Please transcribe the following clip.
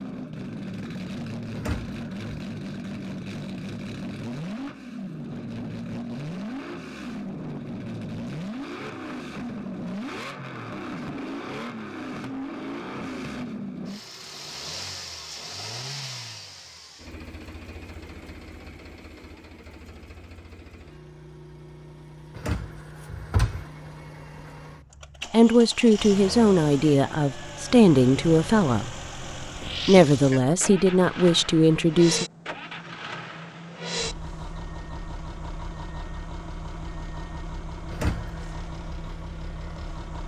and was true to his own idea of standing to a fellow. Nevertheless, he did not wish to introduce